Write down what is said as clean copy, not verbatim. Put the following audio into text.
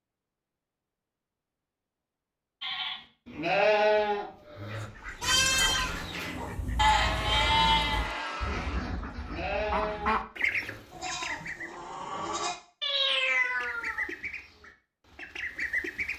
(no speech)